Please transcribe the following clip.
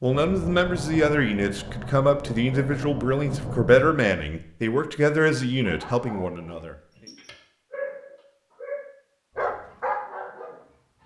While none of the members of the other units could come up to the individual brilliance of Corbett or Manning, they worked together as a unit, helping one another.